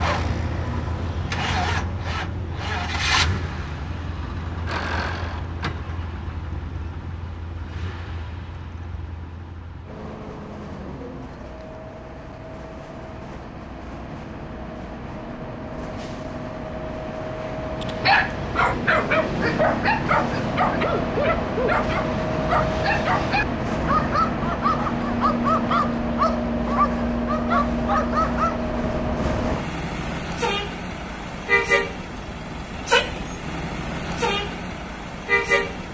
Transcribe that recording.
(no speech)